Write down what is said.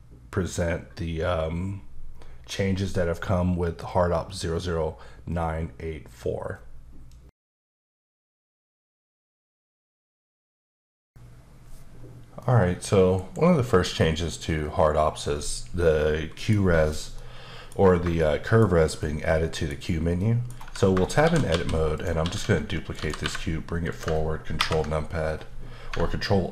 present the changes that have come with HardOps 00984. Alright, so one of the first changes to HardOps is the QRes or the CurveRes being added to the queue menu. So we'll tab in edit mode, and I'm just going to duplicate this queue, bring it forward, control numpad or control